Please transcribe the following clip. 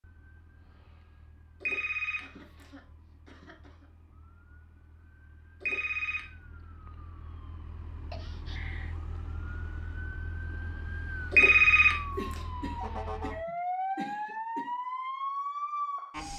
(no speech)